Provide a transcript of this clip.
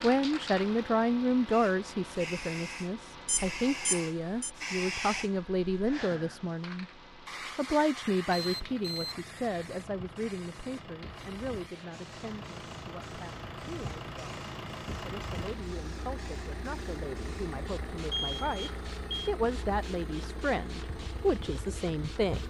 When shutting the drawing-room doors, he said with earnestness, "I think, Julia, you were talking of Lady Lindore this morning. Oblige me by repeating what you said, as I was reading the papers, and really did not attend to what passed to you. But if the lady you insulted was not the lady whom I hoped to make my wife, it was that lady's friend, which is the same thing."